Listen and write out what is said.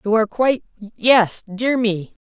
You are quite... Yes, dear me.